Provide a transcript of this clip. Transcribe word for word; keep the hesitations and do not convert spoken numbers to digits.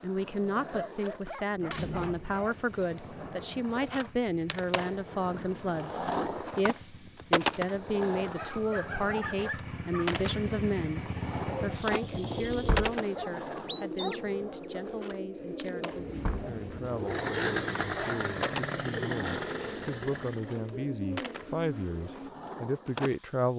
and we cannot but think with sadness upon the power for good that she might have been in her land of fogs and floods, if, instead of being made the tool of party hate and the ambitions of men, her frank and fearless girl nature had been trained to gentle ways and charitable deeds. Harry traveled for sixteen years. His book on the Zambezi, five years, and if the great travel